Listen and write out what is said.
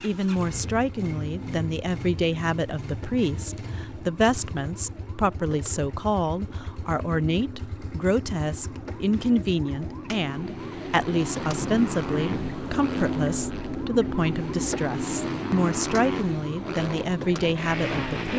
Even more strikingly than the everyday habit of the priest, the vestments, properly so called, are ornate, grotesque, inconvenient, and, at least ostensibly, comfortless to the point of distress. More strikingly than the everyday habit of the